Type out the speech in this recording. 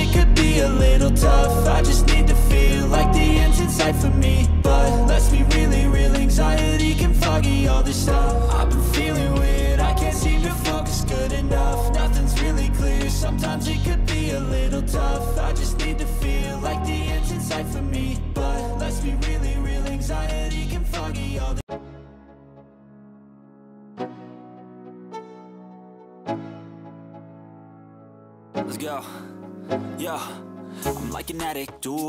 it could be a little tough. I just need to feel like the end's in sight for me. But let's be really real, anxiety can foggy all this stuff. I've been feeling weird, I can't seem to focus good enough. Nothing's really clear, sometimes it could be a little tough. I just need to feel like the end's in sight for me. But let's be really real, anxiety can foggy all this. Let's go. Yo, I'm like an addict,